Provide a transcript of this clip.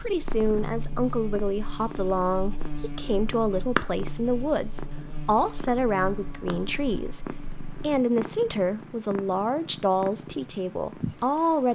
Pretty soon, as Uncle Wiggily hopped along, he came to a little place in the woods, all set around with green trees. And in the center was a large doll's tea table, all ready